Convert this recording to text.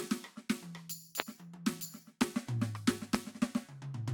(no speech)